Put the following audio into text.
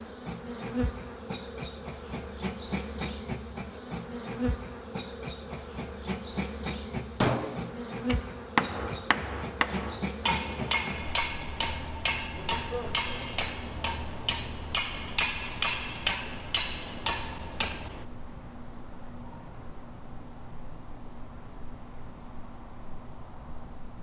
(no speech)